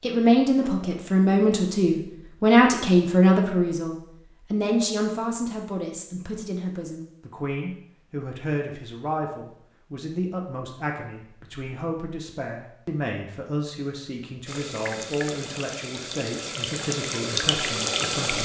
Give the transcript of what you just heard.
It remained in the pocket for a moment or two, when out it came for another perusal, and then she unfastened her bodice and put it in her bosom. The Queen, who had heard of his arrival, was in the utmost agony between hope and despair. It made for us who were seeking to resolve all intellectual states into physical impressions.